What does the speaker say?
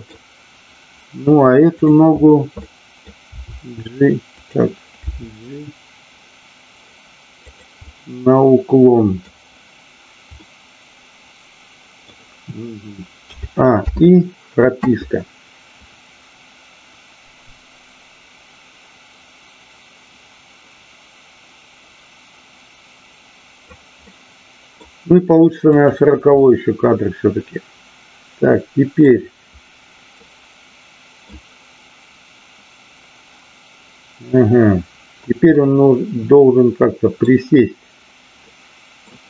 Ну, а эту ногу так, на уклон. И прописка. Ну и получится, наверное, 40-й еще кадр все-таки. Так, теперь теперь он должен как-то присесть.